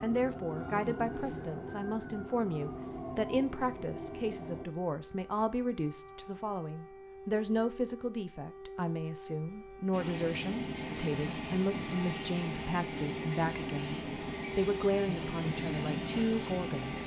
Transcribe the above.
and therefore, guided by precedents, I must inform you that in practice, cases of divorce may all be reduced to the following. There's no physical defect, I may assume, nor desertion. David, and looked from Miss Jane to Patsy and back again. They were glaring upon each other like two gorgons.